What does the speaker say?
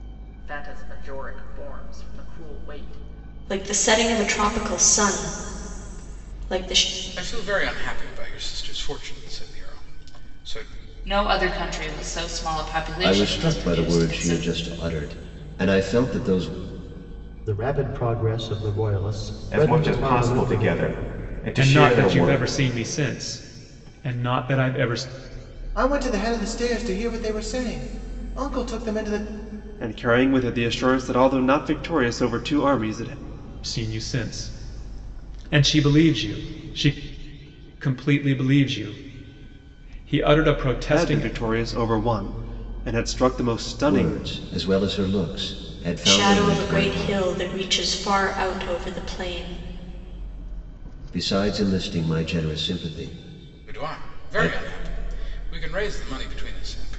Phantasmagoric forms from the cruel weight. Like the setting of a tropical sun. Like the I feel very unhappy about your sister's fortune, said Nero. So no other country with so small a population. I was struck by the words she had just uttered, and I felt that those... The rapid progress of the Royalists... As much as possible together, and to share their work. And not that you've ever seen me since. And not that I've ever... I went to the head of the stairs to hear what they were saying. Uncle took them into the... And carrying with it the assurance that although not victorious over two armies, it had seen you since. And she believes you. She completely believes you. He uttered a protesting... Had been victorious over one, and had struck the most stunning... Words, as well as her looks, had found... Shadow of a great hill that reaches far out over the plain. Besides enlisting my generous sympathy... Boudoir, very unhappy. We can raise the money between us.